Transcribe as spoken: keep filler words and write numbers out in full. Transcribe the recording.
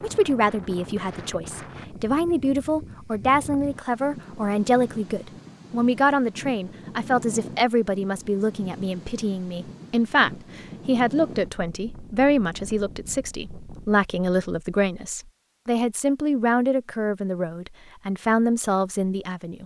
Which would you rather be if you had the choice? Divinely beautiful, or dazzlingly clever, or angelically good? When we got on the train, I felt as if everybody must be looking at me and pitying me. In fact, he had looked at twenty very much as he looked at sixty, lacking a little of the greyness. They had simply rounded a curve in the road and found themselves in the avenue.